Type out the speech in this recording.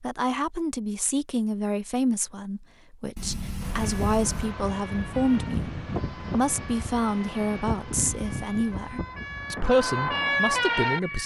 that I happen to be seeking a very famous one, which, as wise people have informed me, must be found hereabouts, if anywhere. This person must have been in the